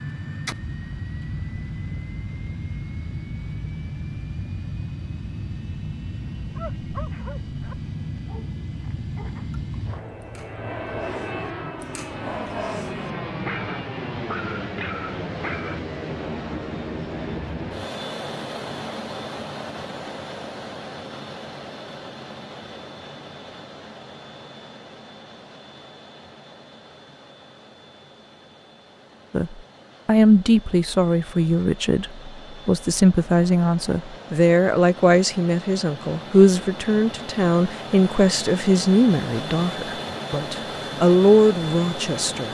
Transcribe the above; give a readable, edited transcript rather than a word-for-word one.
I am deeply sorry for you, Richard, was the sympathizing answer. There, likewise, he met his uncle, who was returned to town in quest of his new married daughter. But a Lord Rochester